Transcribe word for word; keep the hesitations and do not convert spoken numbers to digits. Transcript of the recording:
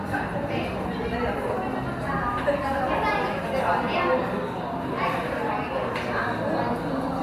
(no speech)